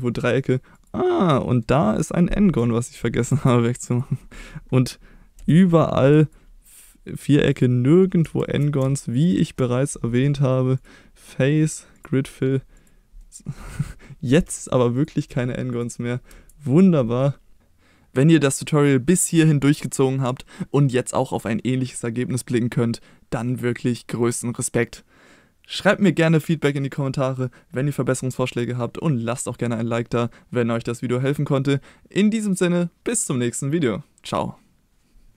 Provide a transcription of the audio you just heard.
Dreiecke. Und da ist ein N-Gon, was ich vergessen habe wegzumachen. Und überall Vierecke, nirgendwo N-Gons, wie ich bereits erwähnt habe. Face, Gridfill. Jetzt aber wirklich keine N-Gons mehr. Wunderbar. Wenn ihr das Tutorial bis hierhin durchgezogen habt und jetzt auch auf ein ähnliches Ergebnis blicken könnt, dann wirklich größten Respekt. Schreibt mir gerne Feedback in die Kommentare, wenn ihr Verbesserungsvorschläge habt, und lasst auch gerne ein Like da, wenn euch das Video helfen konnte. In diesem Sinne, bis zum nächsten Video. Ciao.